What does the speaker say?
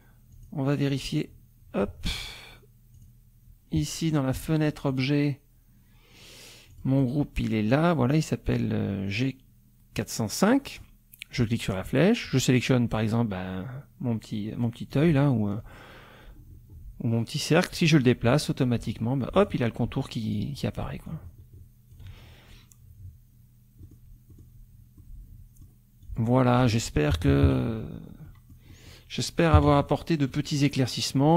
On va vérifier, hop, ici dans la fenêtre objet, mon groupe il est là, voilà, il s'appelle G405. Je clique sur la flèche, je sélectionne par exemple mon petit œil là, ou mon petit cercle. Si je le déplace automatiquement, hop, il a le contour qui apparaît, quoi. Voilà, j'espère avoir apporté de petits éclaircissements.